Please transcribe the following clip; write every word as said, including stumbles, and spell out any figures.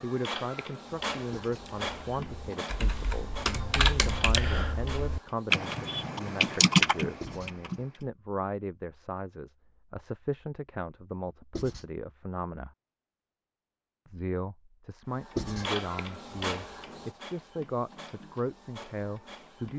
He would have tried to construct the universe on quantitative principles, seeking to find an endless combination of geometric figures, or in the infinite variety of their sizes, a sufficient account of the multiplicity of phenomena. Zeal, to smite the wounded on the shield, it's just they got such groats in kale, who do